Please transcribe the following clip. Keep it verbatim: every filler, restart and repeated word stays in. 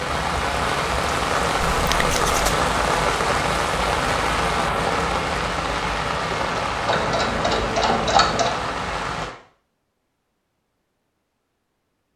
(no speech)